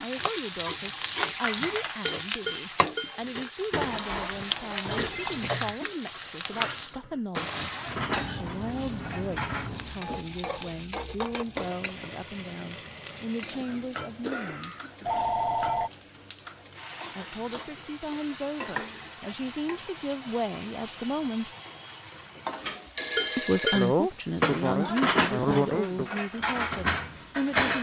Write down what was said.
I agree with Dorcas. I really am busy. And it was too bad to have one time waste giving solemn lectures about stuff and nonsense. So while Joyce was talking this way, to and fro, and up and down, in the chambers of memory, I've told her 50 times over, and she seems to give way at the moment. It was Hello, unfortunately good morning. unusual this old movie telephone, in which I